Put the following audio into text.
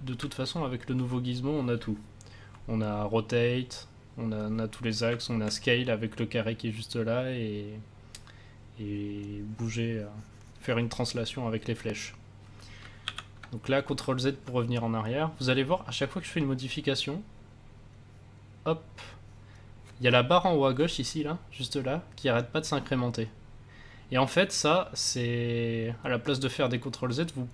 de toute façon, avec le nouveau gizmo, on a tout. On a rotate, on a tous les axes, on a scale avec le carré qui est juste là, et bouger, faire une translation avec les flèches. Donc là, CTRL Z pour revenir en arrière. Vous allez voir, à chaque fois que je fais une modification, hop, il y a la barre en haut à gauche ici, là, juste là, qui arrête pas de s'incrémenter. Et en fait, ça, c'est à la place de faire des CTRL Z, vous